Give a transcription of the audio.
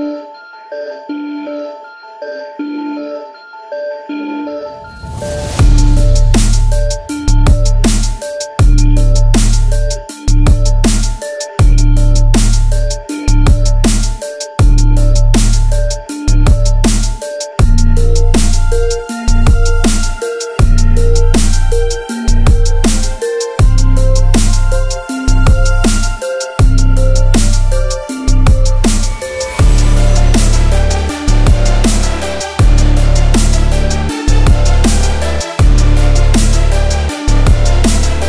(no speech)